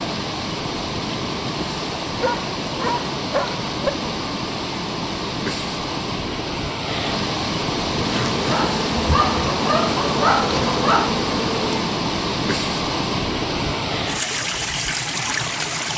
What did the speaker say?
(no speech)